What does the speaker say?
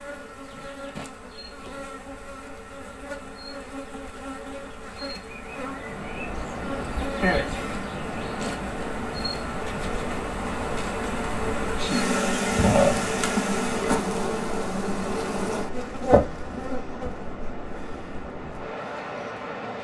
Evet.